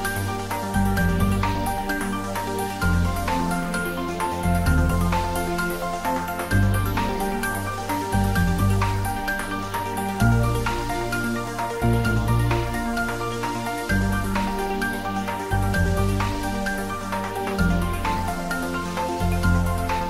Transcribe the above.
(no speech)